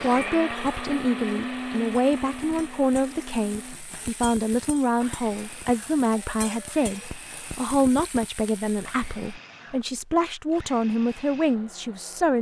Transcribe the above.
Whitebird hopped in eagerly, and away back in one corner of the cave he found a little round hole, as the magpie had said, a hole not much bigger than an apple, and she splashed water on him with her wings. She was so